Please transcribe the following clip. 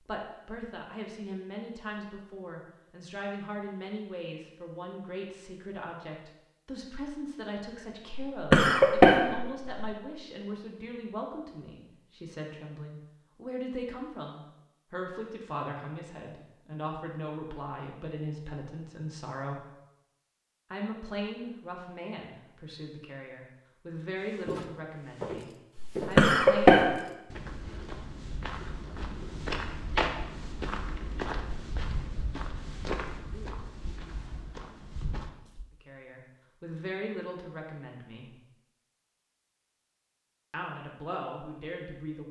But, Bertha, I have seen him many times before, and striving hard in many ways for one great sacred object. Those presents that I took such care of, they came almost at my wish and were so dearly welcome to me, she said, trembling. Where did they come from? Her afflicted father hung his head, and offered no reply but in his penitence and sorrow. I am a plain, rough man, pursued the carrier, with very little to recommend me. I am a plain... with very little to recommend me. Down at a blow, who dared to breathe a